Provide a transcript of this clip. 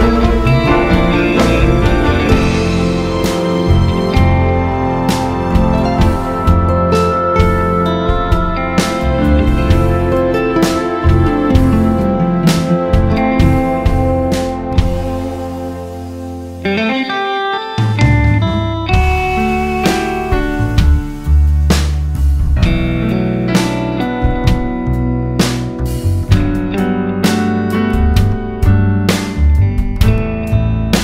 (no speech)